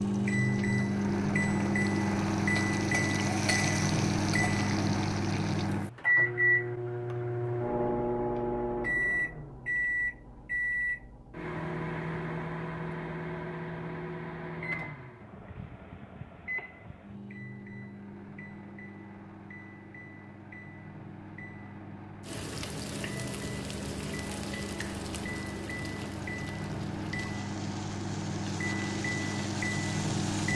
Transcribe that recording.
(no speech)